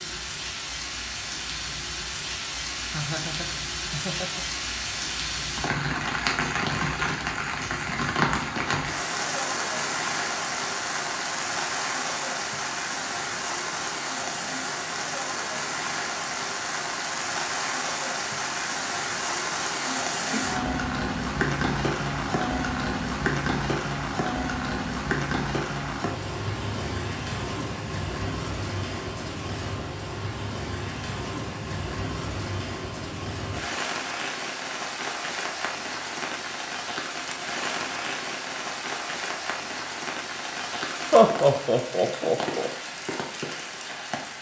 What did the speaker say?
(no speech)